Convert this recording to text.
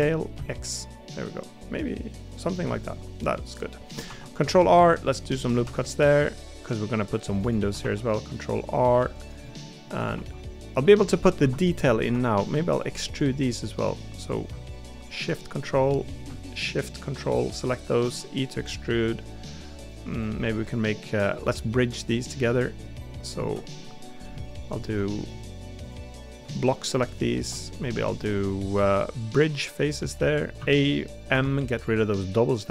X. There we go. Maybe something like that. That's good. Control R. Let's do some loop cuts there because we're going to put some windows here as well. Control R. And I'll be able to put the detail in now. Maybe I'll extrude these as well. So Shift Control, select those, E to extrude. Maybe we can make, let's bridge these together. So I'll do block, select these. Maybe I'll do bridge faces there. A, M, get rid of those doubles